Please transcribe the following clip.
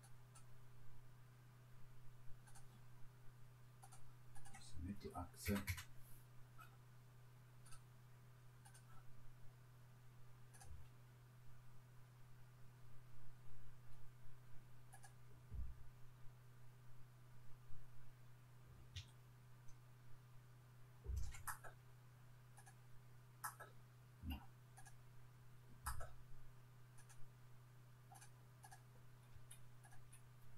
Mittelachse.